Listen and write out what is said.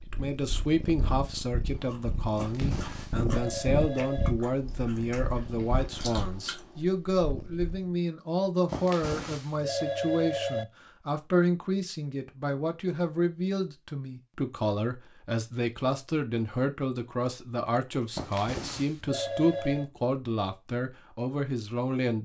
It made a sweeping half-circuit of the colony and then sailed on toward the Mere of the White Swans. You go, leaving me in all the horror of my situation, after increasing it by what you have revealed to me. To color, as they clustered and hurtled across the arch of sky, seemed to stoop in cold laughter over his lonely and